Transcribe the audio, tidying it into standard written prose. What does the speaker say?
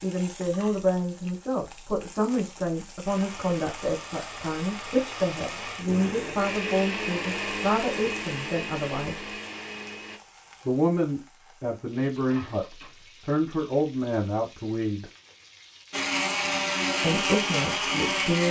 Even so, Hildebrand himself put some restraint upon his conduct at such times, which perhaps wounded father-born students rather often than otherwise. The woman at the neighboring hut turned her old man out to weed. And Ismail looked